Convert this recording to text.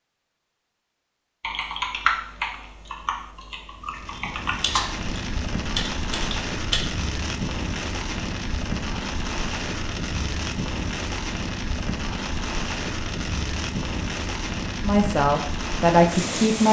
myself that I could keep my